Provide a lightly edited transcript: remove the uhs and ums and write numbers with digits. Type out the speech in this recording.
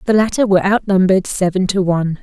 The latter were outnumbered 7-1.